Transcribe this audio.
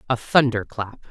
A thunderclap.